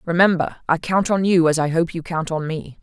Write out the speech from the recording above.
Remember, I count on you as I hope you count on me.